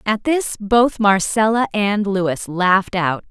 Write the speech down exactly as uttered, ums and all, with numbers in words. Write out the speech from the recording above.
At this, both Marcella and Louis laughed out.